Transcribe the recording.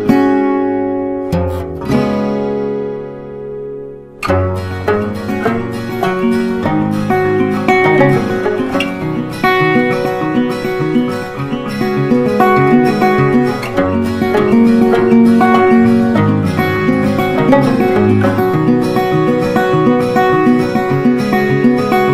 (no speech)